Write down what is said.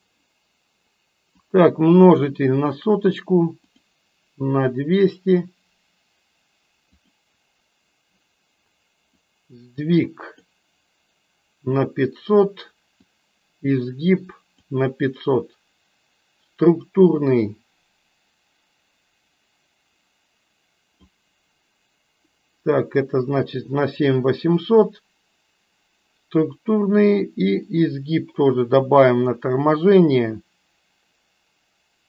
Так, множитель на соточку, на 200. Сдвиг на 500. Изгиб на 500. Структурный так, это значит на 7800. Структурный и изгиб тоже добавим на торможение.